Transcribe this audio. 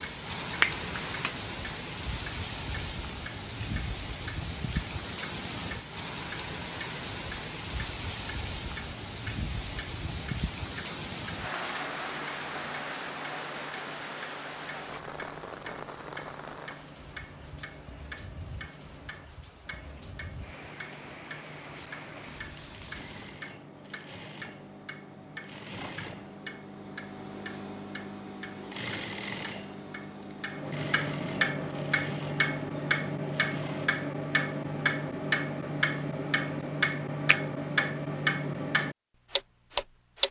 (no speech)